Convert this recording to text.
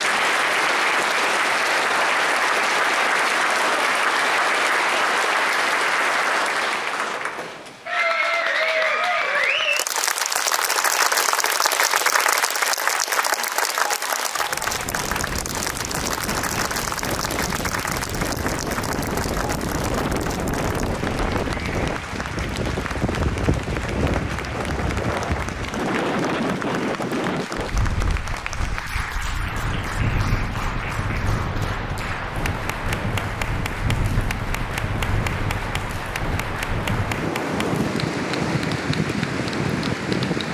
(no speech)